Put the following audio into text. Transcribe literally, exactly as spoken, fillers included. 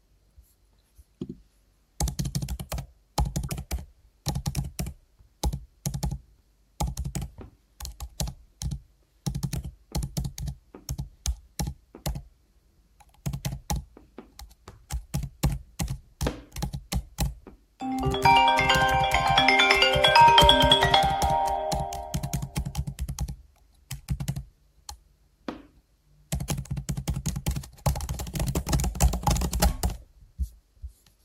(no speech)